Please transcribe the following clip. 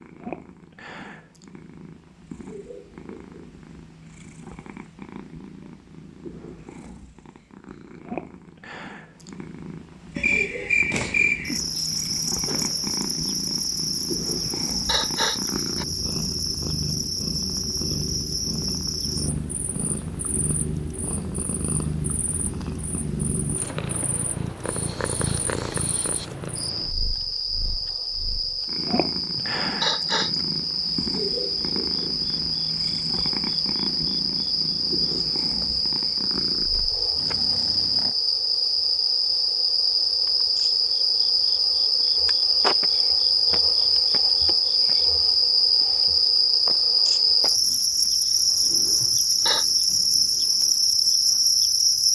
(no speech)